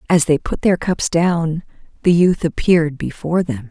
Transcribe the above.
As they put their cups down, the youth appeared before them.